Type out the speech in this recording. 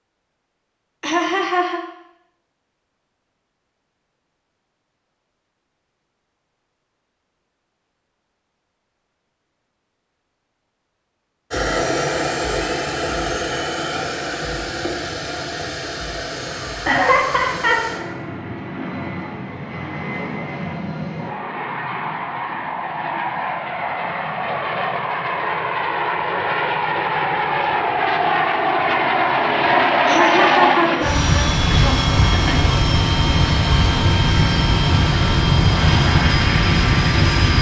(no speech)